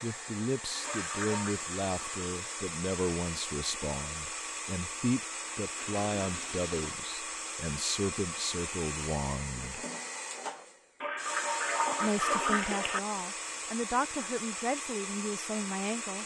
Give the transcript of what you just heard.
with lips that brim with laughter but never once respond, and feet that fly on feathers and serpent-circled wand. Nice to faint after all, and the doctor hurt me dreadfully when he was sewing my ankle.